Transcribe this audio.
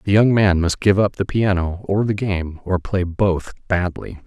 The young man must give up the piano or the game or play both badly.